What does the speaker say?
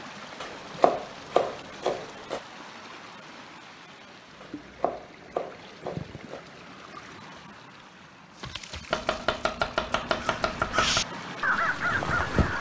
(no speech)